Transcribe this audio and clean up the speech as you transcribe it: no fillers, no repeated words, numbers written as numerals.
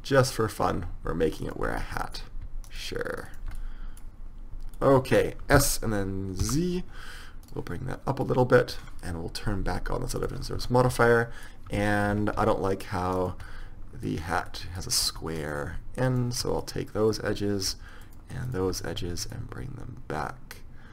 Just for fun, we're making it wear a hat. Sure. Okay, S and then Z. We'll bring that up a little bit, and we'll turn back on this other service modifier. And I don't like how the hat has a square end, so I'll take those edges and bring them back.